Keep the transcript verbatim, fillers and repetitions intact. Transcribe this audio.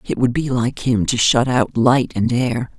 It would be like him to shut out light and air.